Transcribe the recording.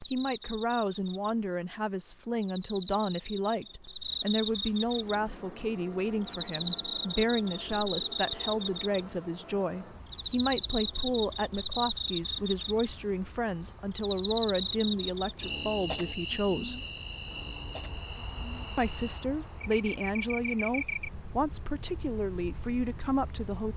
He might carouse and wander and have his fling until dawn if he liked, and there would be no wrathful Katy waiting for him, bearing the chalice that held the dregs of his joy. He might play pool at McCloskey's with his roistering friends until Aurora dimmed the electric bulbs if he chose. My sister, Lady Angela, you know, wants particularly for you to come up to the hotel